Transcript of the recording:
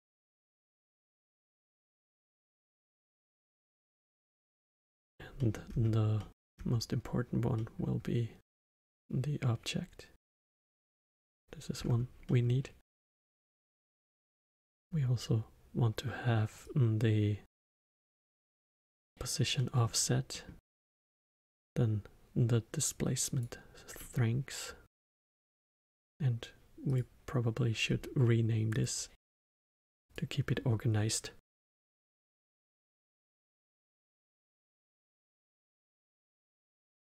And the most important one will be the object. This is one we need. We also want to have the position offset, then the displacement strength, and we probably should rename this to keep it organized.